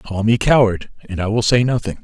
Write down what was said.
Call me coward, and I will say nothing.